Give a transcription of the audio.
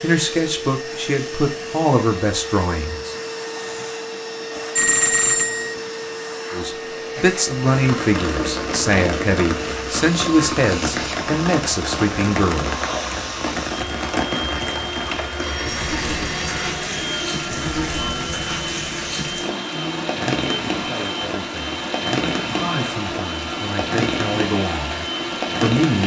In her sketchbook, she had put all of her best drawings. Bits of running figures, sad, heavy, sensuous heads, and necks of sleeping girls. Sometimes when I think how I go on. For me,